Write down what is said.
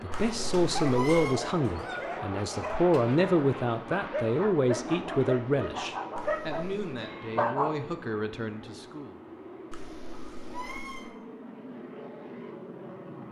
The best sauce in the world is hunger, and as the poor are never without that, they always eat with a relish. At noon that day, Roy Hooker returned to school.